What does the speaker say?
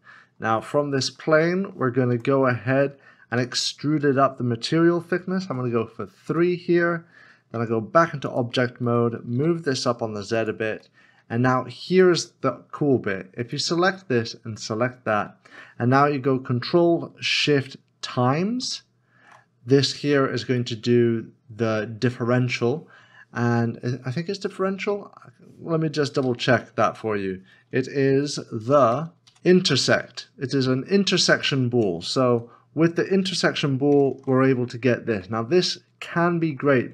Now from this plane, we're going to go ahead and extrude it up the material thickness. I'm going to go for 3 here. Then I go back into object mode, move this up on the Z a bit. And now here's the cool bit. If you select this and select that, and now you go Control Shift times, this here is going to do the differential. And I think it's differential. Let me just double check that for you. It is the intersect. It is an intersection bool. So with the intersection bool, we're able to get this. Now this can be great